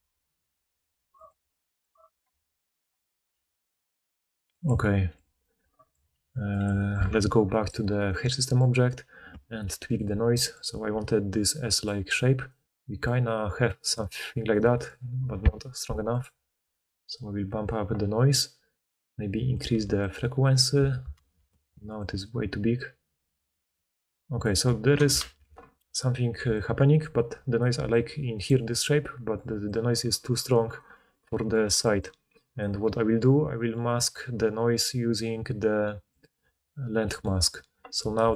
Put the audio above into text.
Okay, let's go back to the HSystem object and tweak the noise. So I wanted this S-like shape. We kinda have something like that, but not strong enough. So we will bump up the noise, maybe increase the frequency. Now it is way too big. Okay, so there is something happening, but the noise I like in here, this shape, but the noise is too strong for the side. And what I will do, I will mask the noise using the length mask. So now